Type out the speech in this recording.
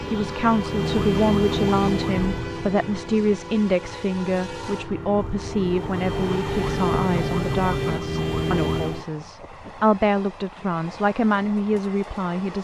He was counselled to the one which alarmed him by that mysterious index finger which we all perceive whenever we fix our eyes on the darkness. On no horses. Albert looked at Franz, like a man who hears a reply he does